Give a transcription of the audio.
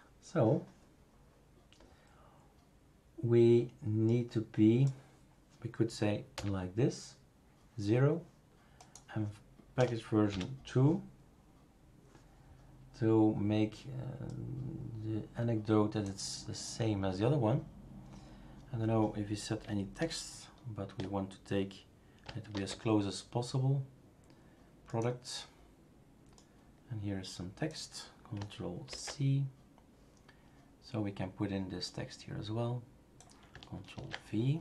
So we need to be, we could say like this, 0 and package version 2 to make the anecdote that it's the same as the other one. I don't know if we set any text, but we want to take it to be as close as possible. Product, and here is some text, Control-C. So we can put in this text here as well, Control-V.